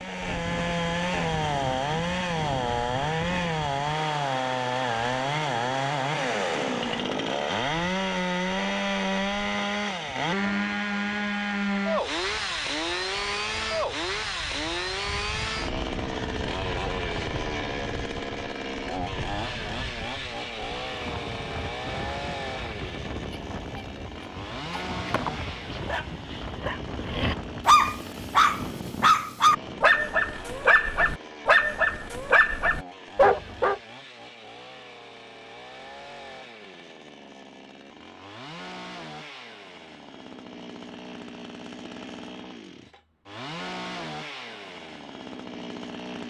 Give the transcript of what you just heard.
(no speech)